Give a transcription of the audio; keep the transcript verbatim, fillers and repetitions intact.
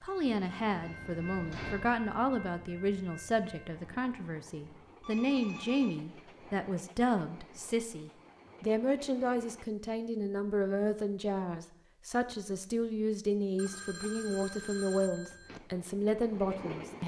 Pollyanna had, for the moment, forgotten all about the original subject of the controversy, the name Jamie that was dubbed Sissy. Their merchandise is contained in a number of earthen jars, such as are still used in the East for bringing water from the wells, and some leathern bottles.